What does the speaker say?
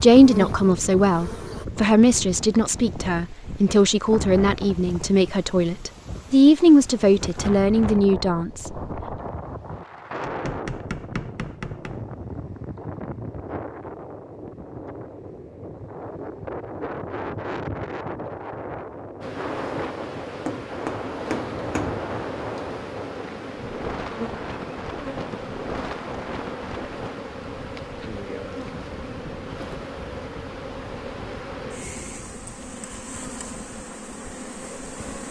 Jane did not come off so well, for her mistress did not speak to her until she called her in that evening to make her toilet. The evening was devoted to learning the new dance.